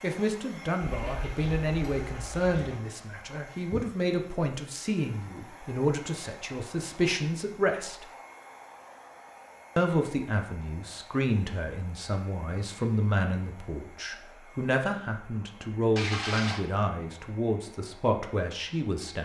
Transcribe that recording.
If Mr. Dunbar had been in any way concerned in this matter, he would have made a point of seeing you in order to set your suspicions at rest. The curve of the avenue screened her in some wise from the man in the porch, who never happened to roll his languid eyes towards the spot where she was standing.